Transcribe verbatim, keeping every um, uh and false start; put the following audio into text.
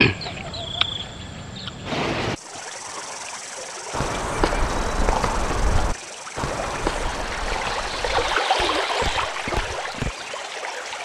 (no speech)